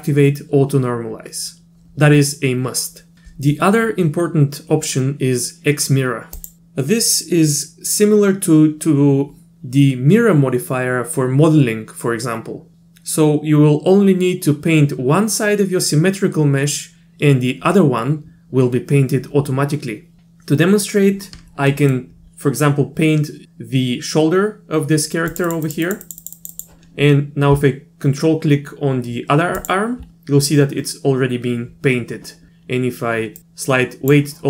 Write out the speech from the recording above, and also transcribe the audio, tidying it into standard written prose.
activate auto normalize. That is a must. The other important option is Xmirror. This is similar to the mirror modifier for modeling, for example. So you will only need to paint one side of your symmetrical mesh and the other one will be painted automatically. To demonstrate, I can, for example, paint the shoulder of this character over here. And now if I control click on the other arm, you'll see that it's already been painted. And if I slide weight